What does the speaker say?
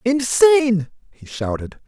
Insane! He shouted.